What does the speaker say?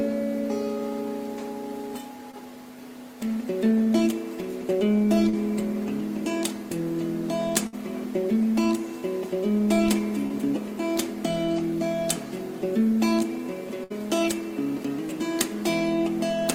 (no speech)